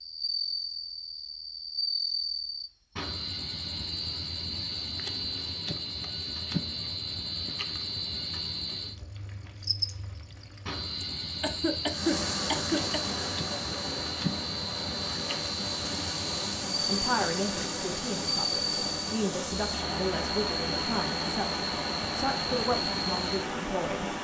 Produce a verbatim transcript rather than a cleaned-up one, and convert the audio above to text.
Entire indifference to a table-topic, deemed its seduction no less wicked than the crime itself. Such were the weapons Marguerite employed.